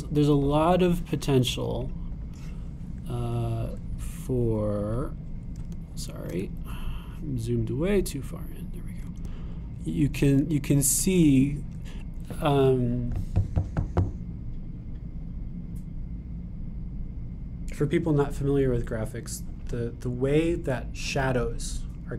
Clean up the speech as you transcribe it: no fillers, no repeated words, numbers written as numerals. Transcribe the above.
there's a lot of potential for, sorry, I'm zoomed way too far in. There we go. You can see for people not familiar with graphics, the way that shadows are